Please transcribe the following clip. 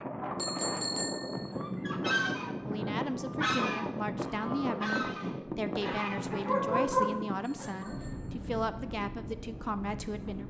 Helena Adams of Virginia marched down the avenue, their gay banners waving joyously in the autumn sun, to fill up the gap of the two comrades who had been